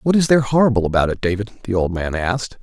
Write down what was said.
"What is there horrible about it, David?" the old man asked.